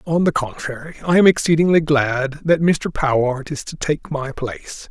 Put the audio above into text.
On the contrary, I am exceedingly glad that Mr. Powart is to take my place.